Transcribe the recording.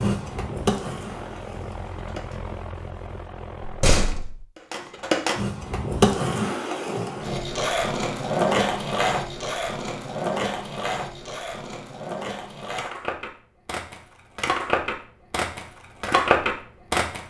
(no speech)